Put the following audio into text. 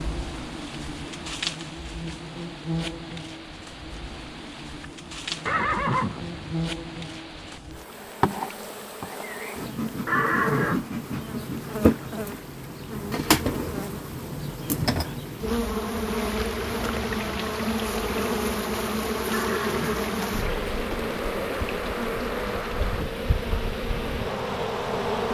(no speech)